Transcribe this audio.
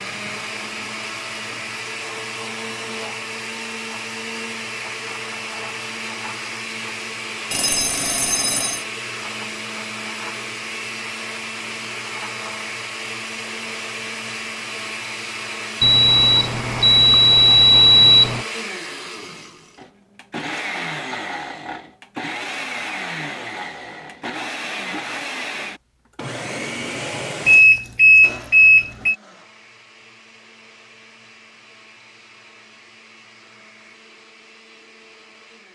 (no speech)